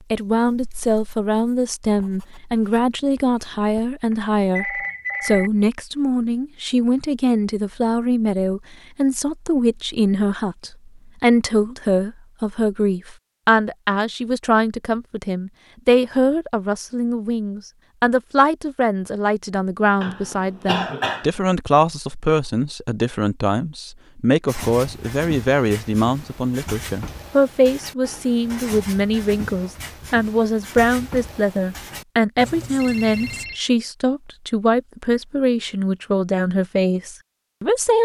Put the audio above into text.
It wound itself around the stem and gradually got higher and higher. So next morning she went again to the flowery meadow and sought the witch in her hut, and told her of her grief. And as she was trying to comfort him, they heard a rustling of wings, and a flight of wrens alighted on the ground beside them. Different classes of persons at different times make, of course, very various demands upon literature. Her face was seamed with many wrinkles, and was as brown as leather, and every now and then she stopped to wipe the perspiration which rolled down her face. "Ever sail